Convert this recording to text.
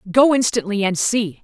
Go instantly and see.